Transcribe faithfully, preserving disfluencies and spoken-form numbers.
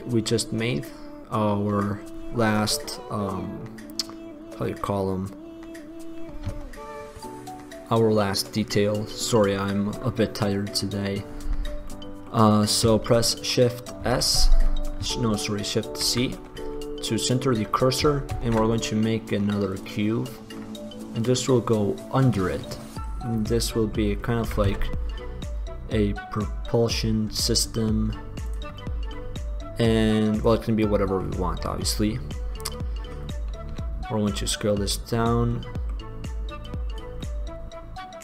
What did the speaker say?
We just made our last, um, how do you call them? Our last detail. Sorry, I'm a bit tired today. Uh, so press Shift S, no sorry, Shift C to center the cursor, and we're going to make another cube, and this will go under it. And this will be kind of like a propulsion system, and well, it can be whatever we want, obviously. We're going to scale this down